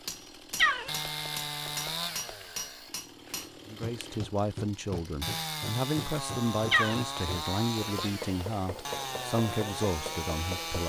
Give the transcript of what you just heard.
Embraced his wife and children, and having pressed them by turns to his languidly beating heart, sunk exhausted on his pillow.